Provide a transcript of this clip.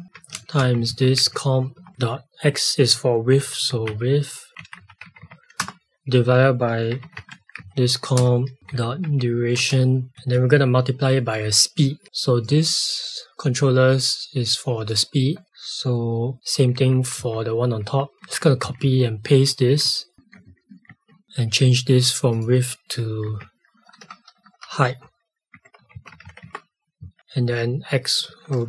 times this comp.x is for width, so width divided by this comp.duration, and then we're going to multiply it by a speed. So this controllers is for the speed, so same thing for the one on top. Just going to copy and paste this and change this from width to height, and then x will